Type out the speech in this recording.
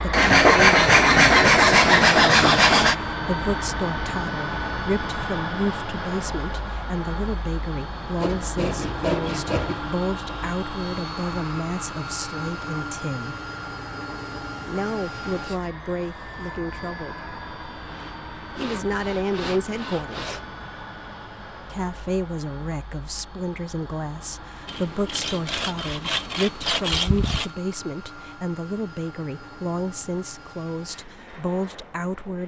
The car wavered, spun wildly. The bookstore tottered, ripped from roof to basement, and the little bakery, long since closed, bulged outward above a mass of slate and tin. "No," replied Braith, looking troubled. "He was not at ambulance headquarters." The café was a wreck of splinters and glass. The bookstore tottered, ripped from roof to basement, and the little bakery, long since closed, bulged outward